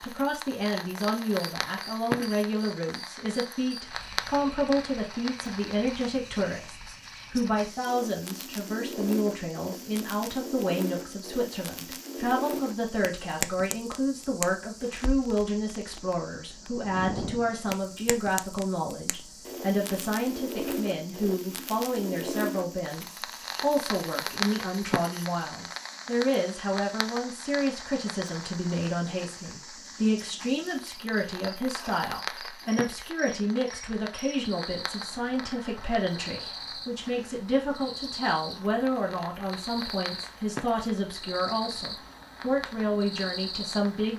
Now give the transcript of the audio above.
To cross the enemies on muleback along the regular routes is a feat comparable to the feats of the energetic tourists who by thousands traverse the mule trails in out-of-the-way nooks of Switzerland. Travel of the third category includes the work of the true wilderness explorers who add to our sum of geographical knowledge, and of the scientific men who, following their several bents, also work in the untrodden wilds. There is, however, one serious criticism to be made on Haseman: the extreme obscurity of his style, an obscurity mixed with occasional bits of scientific pedantry, which makes it difficult to tell whether or not on some points his thought is obscure also. Short railway journey to some big